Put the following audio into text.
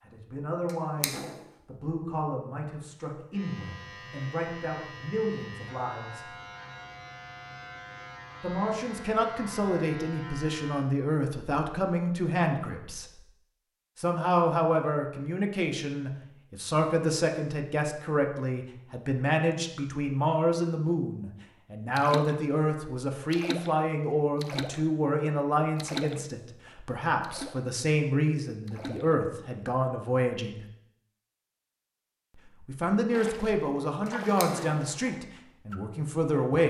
Had it been otherwise, the blue column might have struck inward and wiped out millions of lives. The Martians cannot consolidate any position on the Earth without coming to hand grips. Somehow, however, communication, if Sarka II had guessed correctly, had been managed between Mars and the Moon, and now that the Earth was a free-flying orb, the two were in alliance against it, perhaps for the same reason that the Earth had gone a-voyaging. We found the nearest Quabo was 100 yards down the street, and working further away,